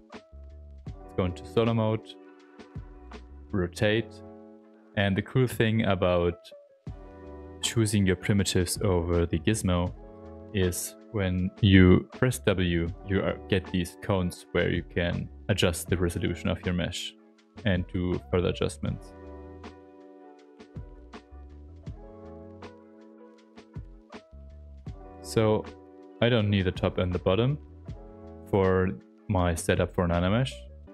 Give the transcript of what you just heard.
Let's go into solo mode, rotate. And the cool thing about choosing your primitives over the gizmo is when you press W, you get these cones where you can adjust the resolution of your mesh and do further adjustments. So I don't need the top and the bottom for my setup for NanoMesh.